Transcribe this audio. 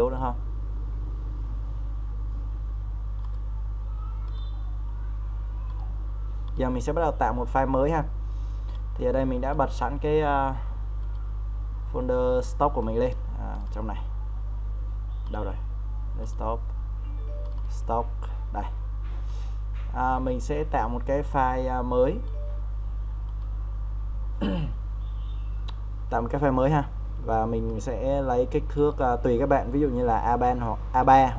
nữa không? Giờ mình sẽ bắt đầu tạo một file mới ha. Thì ở đây mình đã bật sẵn cái folder stock của mình lên trong này. Đâu rồi? Desktop stock đây. Mình sẽ tạo một cái file mới. Tạo một cái file mới ha. Và mình sẽ lấy kích thước tùy các bạn, ví dụ như là A3 hoặc A3